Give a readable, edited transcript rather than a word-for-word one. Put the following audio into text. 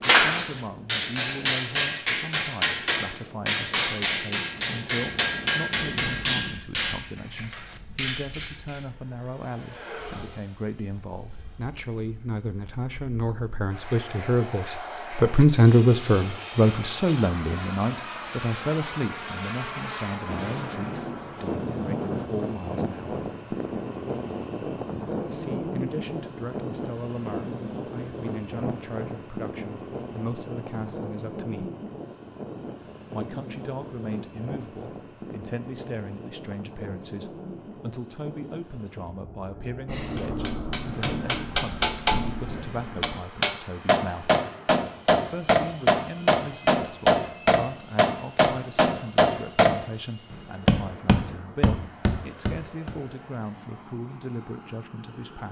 Stanza Mung usually lay quiet for some time, ratifying his betrayed tastes until, not taking his heart into his calculations, he endeavoured to turn up a narrow alley and became greatly involved. Naturally, neither Natasha nor her parents wished to hear of this, but Prince Andrew was firm. The road was so lonely in the night that I fell asleep to the monotonous sound of my own feet doing their regular 4 miles an hour. You see, in addition to directing Stella Lamar, I have been in general charge of production, and most of the casting is up to me. My country dog remained immovable, intently staring at these strange appearances, until Toby opened the drama by appearing on the ledge, and to hit every punch he put a tobacco pipe into Toby's mouth. The first scene was eminently successful, but as it occupied a second letter representation and 5 lines in the bill, it scarcely afforded ground for a cool and deliberate judgment of his power.